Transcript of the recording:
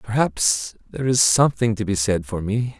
Perhaps there is something to be said for me.